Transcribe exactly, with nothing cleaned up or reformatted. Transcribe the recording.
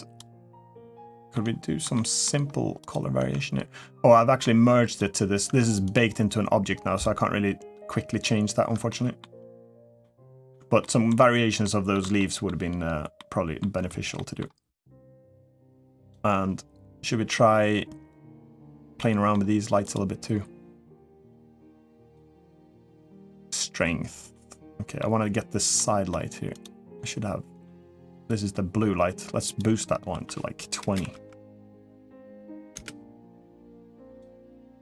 Could we do some simple color variation here? Oh, I've actually merged it to this. This is baked into an object now, so I can't really quickly change that, unfortunately. But some variations of those leaves would have been uh, probably beneficial to do. And should we try playing around with these lights a little bit too? Strength. Okay, I want to get this side light here. I should have... This is the blue light. Let's boost that one to like twenty.